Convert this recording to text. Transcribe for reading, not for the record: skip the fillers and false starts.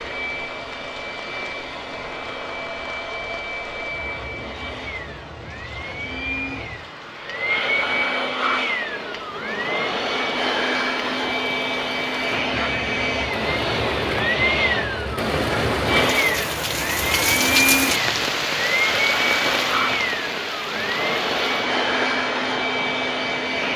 (no speech)